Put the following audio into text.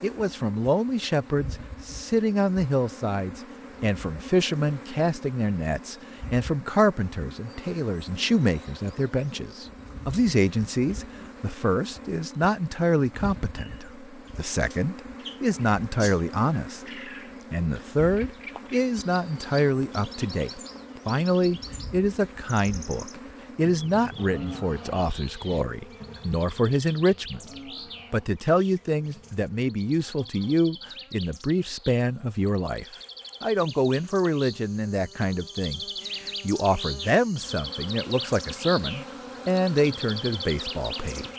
It was from lonely shepherds sitting on the hillsides, and from fishermen casting their nets, and from carpenters and tailors and shoemakers at their benches. Of these agencies, the first is not entirely competent, the second is not entirely honest, and the third is not entirely up to date. Finally, it is a kind book. It is not written for its author's glory, nor for his enrichment, but to tell you things that may be useful to you in the brief span of your life. I don't go in for religion and that kind of thing. You offer them something that looks like a sermon, and they turn to the baseball page.